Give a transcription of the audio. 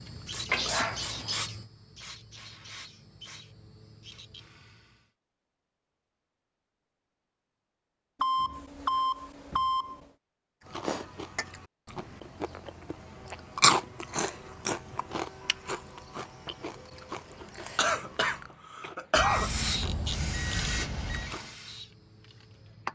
(no speech)